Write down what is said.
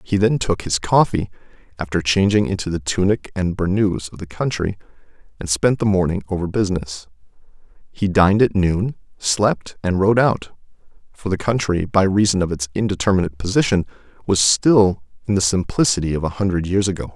He then took his coffee, after changing into the tunic and burnous of the country, and spent the morning over business. He dined at noon, slept, and rode out, for the country, by reason of its indeterminate position, was still in the simplicity of 100 years ago.